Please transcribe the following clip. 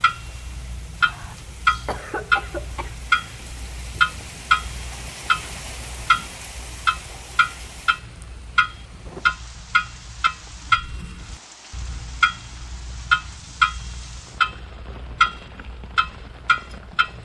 (no speech)